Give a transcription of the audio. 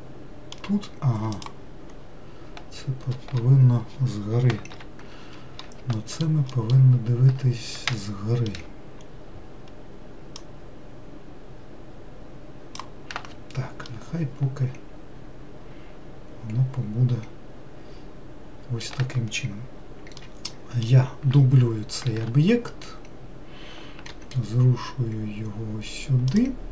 Тут, ага, це повинно згори. На це ми повинні дивитись згори. Так, нехай поки воно побуде ось таким чином. Я дублюю цей об'єкт, зрушую його сюди.